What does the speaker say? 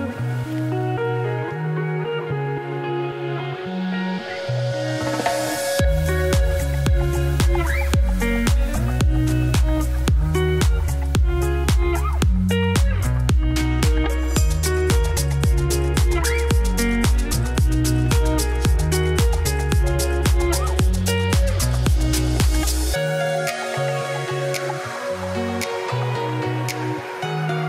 (no speech)